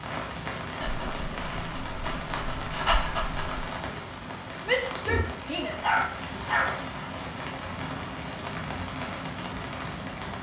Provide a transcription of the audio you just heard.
Mr. Penis!